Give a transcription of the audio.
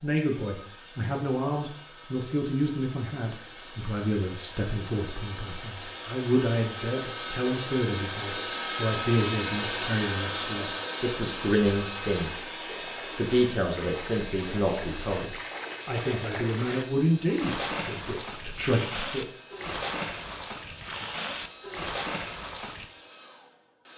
Nay, good boy, I have no arms, nor skill to use them if I had, replied the other, stepping forward upon the platform. I would I had dared to tell him further, methought, for I fear his must carry me off to It was grinning sin. The details of it simply cannot be told. I think I be a man that would indeed, said Dick, shrugging his shoulders.